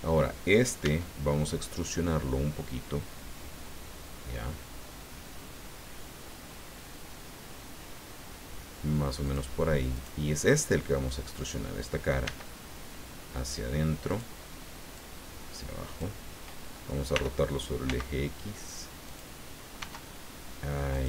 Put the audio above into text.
Ahora, vamos a extrusionarlo un poquito. Ya. Más o menos por ahí. Y es el que vamos a extrusionar. Esta cara. Hacia adentro. Hacia abajo. Vamos a rotarlo sobre el eje X. Ahí